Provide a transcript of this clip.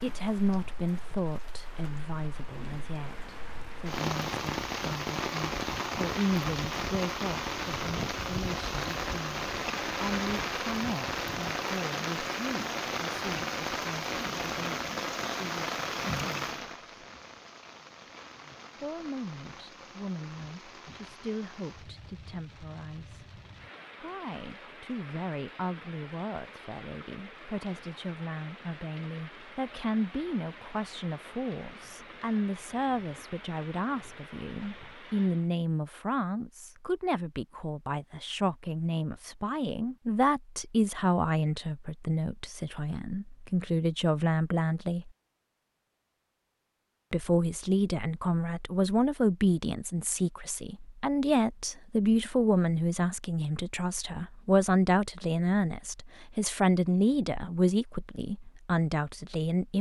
It has not been thought advisable as yet, said the master guardedly, for England to break off the domestic relation between us, and we cannot therefore refuse to see the constant she wishes to make. For a moment, womanlike, she still hoped to temporize. "Why, 2 very ugly words, fair lady," protested Chauvelin urbanely. "There can be no question of force, and the service which I would ask of you, in the name of France, could never be called by the shocking name of spying." "That is how I interpret the note, citoyenne," concluded Chauvelin blandly. Before his leader and comrade was one of obedience and secrecy. And yet, the beautiful woman who was asking him to trust her was undoubtedly in earnest. His friend and leader was equally, undoubtedly, in